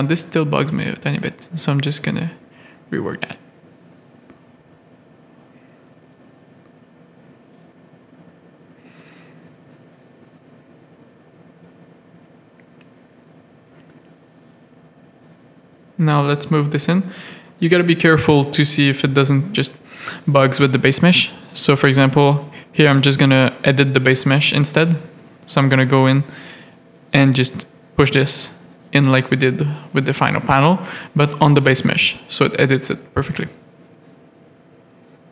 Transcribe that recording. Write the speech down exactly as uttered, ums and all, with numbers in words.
This still bugs me a tiny bit, so I'm just gonna rework that. Now let's move this in. You gotta be careful to see if it doesn't just bugs with the base mesh. So for example, here I'm just gonna edit the base mesh instead. So I'm gonna go in and just push this in like we did with the final panel, but on the base mesh, so it edits it perfectly.